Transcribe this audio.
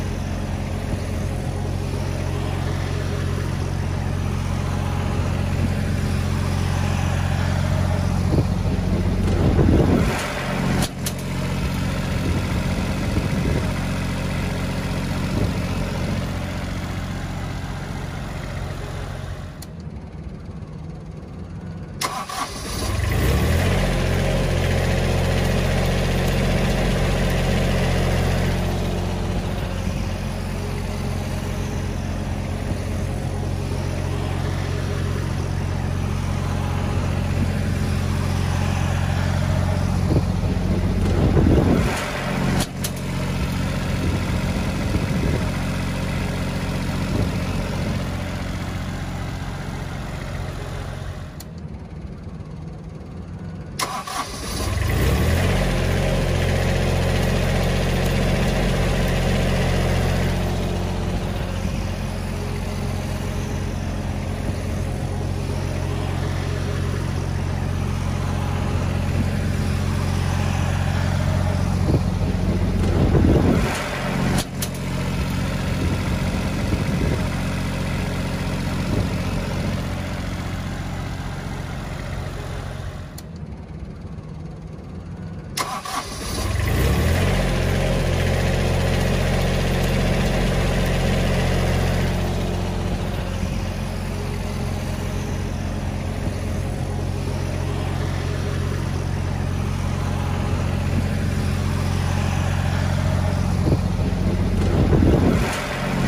(no speech)